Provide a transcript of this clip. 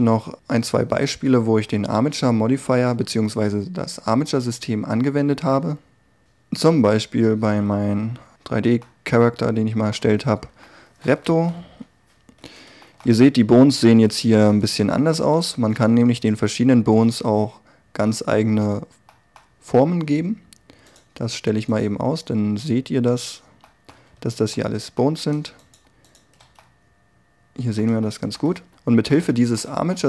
Noch 1, 2 Beispiele, wo ich den Armature Modifier bzw. das Armature System angewendet habe. Zum Beispiel bei meinem 3D-Charakter, den ich mal erstellt habe, Repto. Ihr seht, die Bones sehen jetzt hier ein bisschen anders aus. Man kann nämlich den verschiedenen Bones auch ganz eigene Formen geben. Das stelle ich mal eben aus, dann seht ihr das, dass das hier alles Bones sind. Hier sehen wir das ganz gut. Und mit Hilfe dieses Armature